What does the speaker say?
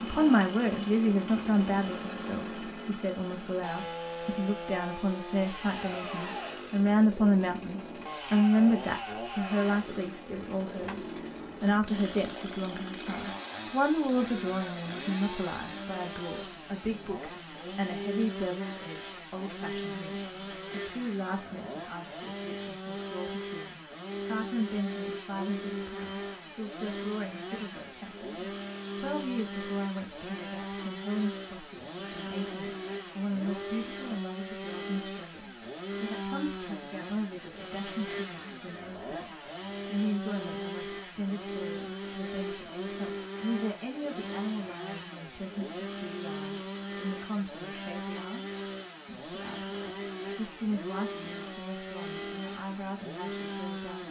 "Upon my word, Lizzie has not done badly for herself," he said almost aloud, as he looked down upon the fair sight beneath him, and round upon the mountains, and remembered that, for her life at least, it was all hers, and after her death would belong to her son. One wall of the drawing room was monopolised by a dwarf, a big bookcase, and a heavy beveled-edged, old-fashioned mirror. The two last mentioned articles were brought to Carson Benjamin, 550 pounds, who was first drawing a Fiddlebird chapter. 12 years before I went to Canada, when Helen Scotty was 18, and one of the most beautiful and lovable girls in Australia. We had come to Canada on a visit to Daphne Keane with an old in the enjoyment of our extended tours to the benefit of herself. Was there any of the animal lives and pleasant tree lines in the contour of shapely eyes? His skin is white and his hair is blonde, and her eyebrows and lashes all dark.